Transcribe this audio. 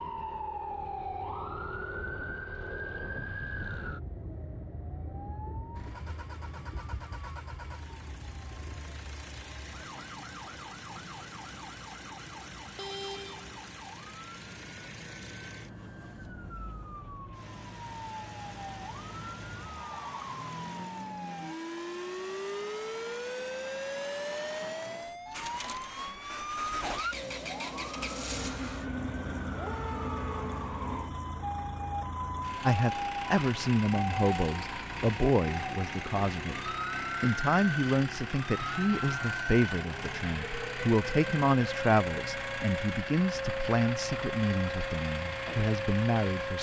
I have ever seen among hobos, the boy was the cause of it. In time he learns to think that he is the favorite of the tramp, who will take him on his travels, and he begins to plan secret meetings with the man, who has been married for